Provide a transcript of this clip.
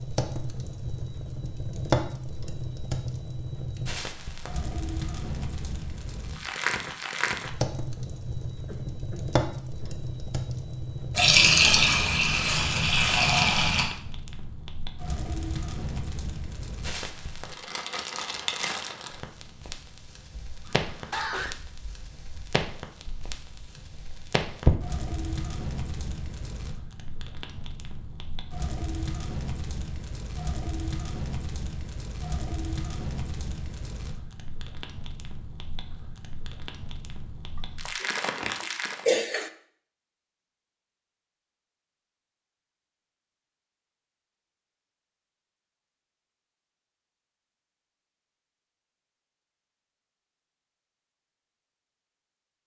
(no speech)